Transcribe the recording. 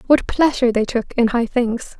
what pleasure they took in high things.